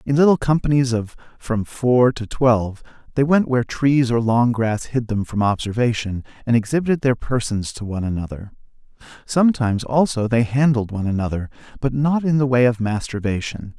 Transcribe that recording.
In little companies of from 4 to 12, they went where trees or long grass hid them from observation and exhibited their persons to one another. Sometimes also they handled one another, but not in the way of masturbation,